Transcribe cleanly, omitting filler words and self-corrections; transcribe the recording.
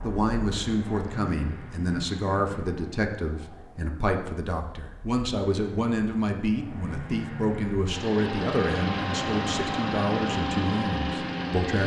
The wine was soon forthcoming, and then a cigar for the detective and a pipe for the doctor. Once I was at one end of my beat when a thief broke into a store at the other end and stole $16 and 2 hands.